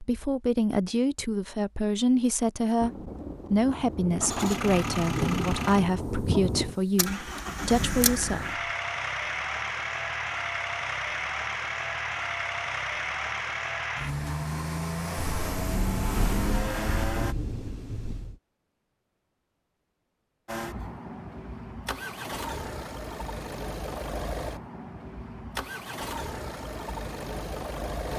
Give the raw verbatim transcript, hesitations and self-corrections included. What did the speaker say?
Before bidding adieu to the fair Persian, he said to her, "No happiness can be greater than what I have procured for you. Judge for yourself."